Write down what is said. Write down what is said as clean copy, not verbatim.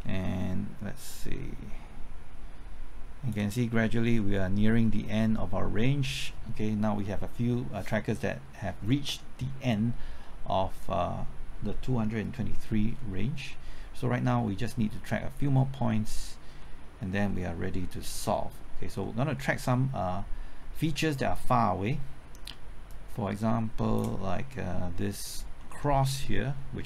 And let's see, you can see gradually we are nearing the end of our range. Okay, now we have a few trackers that have reached the end of the 223 range. So right now we just need to track a few more points and then we are ready to solve. Okay, so we're going to track some features that are far away. For example, like this cross here, which